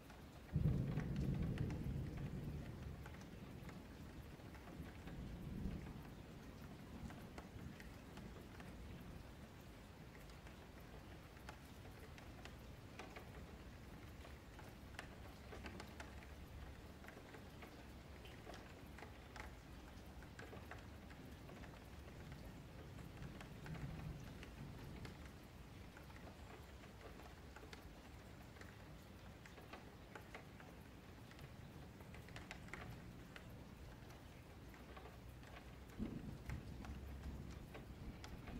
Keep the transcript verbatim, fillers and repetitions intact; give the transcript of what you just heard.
(no speech)